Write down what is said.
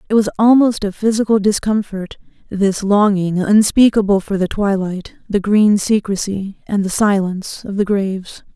It was almost a physical discomfort, this longing unspeakable for the twilight, the green secrecy, and the silence of the graves.